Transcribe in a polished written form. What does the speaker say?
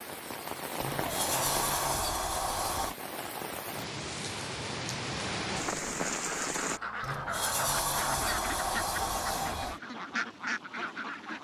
(no speech)